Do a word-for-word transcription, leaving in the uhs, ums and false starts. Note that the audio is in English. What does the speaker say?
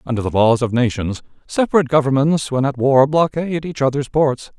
Under the laws of nations, separate governments when at war blockade each other's ports.